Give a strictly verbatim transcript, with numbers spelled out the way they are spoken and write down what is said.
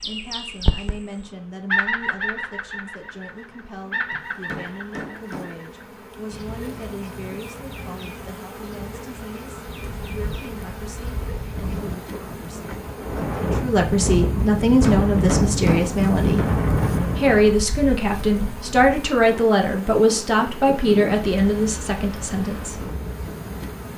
In passing, I may mention that among the other afflictions that jointly compelled the abandonment of the voyage was one that is variously called the healthy man's disease, European leprosy, and Hellenic leprosy. In true leprosy, nothing is known of this mysterious malady. Harry, the schooner captain, started to write the letter, but was stopped by Peter at the end of the second sentence.